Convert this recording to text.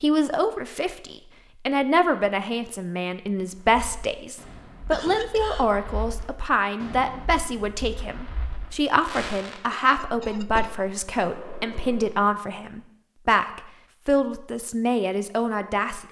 He was over 50 and had never been a handsome man in his best days. But Linfield oracles opined that Bessie would take him. She offered him a half-open bud for his coat and pinned it on for him. Back, filled with dismay at his own audacity,